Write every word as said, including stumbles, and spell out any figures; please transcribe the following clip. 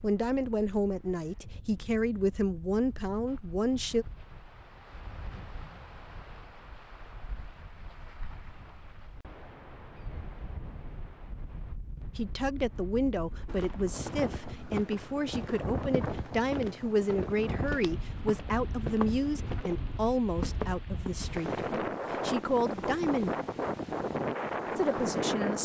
When Diamond went home at night he carried with him one pound, one shilling. He tugged at the window, but it was stiff, and before she could open it, Diamond, who was in a great hurry, was out of the mews and almost out of the street. She called, "Diamond!" To the position